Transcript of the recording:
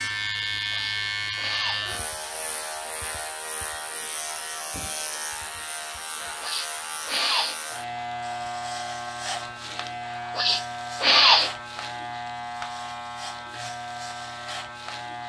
(no speech)